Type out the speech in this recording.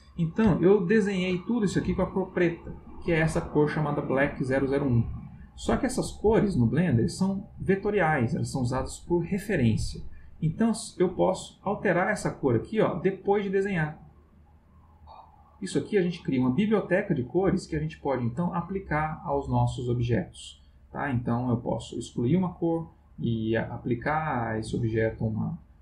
Então, eu desenhei tudo isso aqui com a cor preta, que é essa cor chamada Black 001. Só que essas cores no Blender são vetoriais, elas são usadas por referência. Então, eu posso alterar essa cor aqui, ó, depois de desenhar. Isso aqui a gente cria uma biblioteca de cores que a gente pode, então, aplicar aos nossos objetos. Tá? Então, eu posso excluir uma cor e aplicar a esse objeto